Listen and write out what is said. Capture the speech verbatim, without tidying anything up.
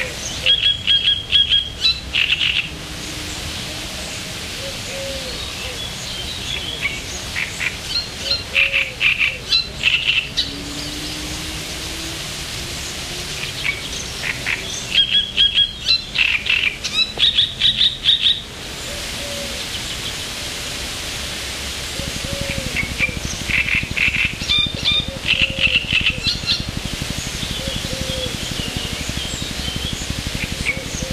(no speech)